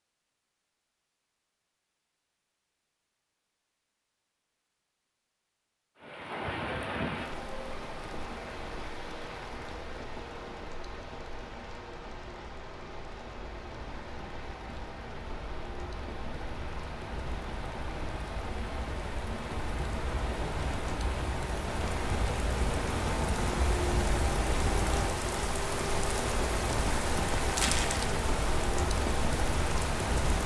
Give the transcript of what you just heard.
(no speech)